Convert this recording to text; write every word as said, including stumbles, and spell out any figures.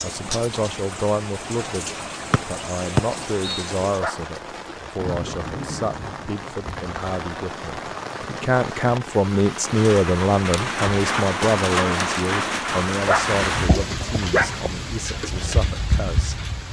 I suppose I shall dine with Ludwig, but I am not very desirous of it, for I shall have Sutton, Bedford and Harvey with me. It can't come from thence nearer than London, unless my brother lands here on the other side of the River Thames on the Essex or Suffolk coast.